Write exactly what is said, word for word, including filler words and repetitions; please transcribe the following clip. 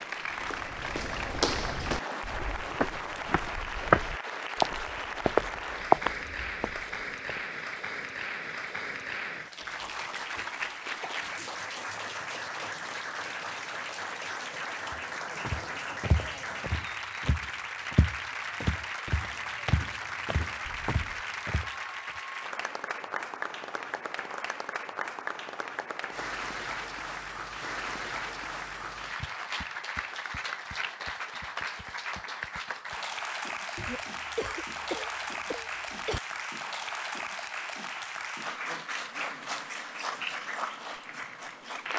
(no speech)